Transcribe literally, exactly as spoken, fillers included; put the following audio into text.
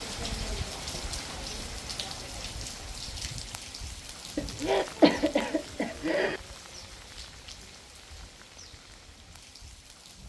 (no speech)